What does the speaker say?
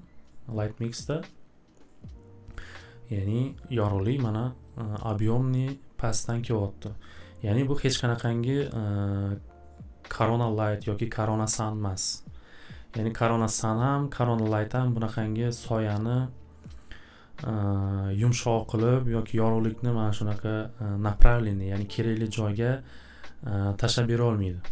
Lightmix'da. Ya'ni yorug'lik mana объемный pastdan kelyapti. Ya'ni bu hech qanaqangi Corona Light yoki Corona Sun emas. Ya'ni Corona Sun ham, Corona Light ham bunaqangi soyani yumshoq qilib yoki yorug'likni mana shunaqa направленный, ya'ni kerakli joyga tashlab bera olmaydi.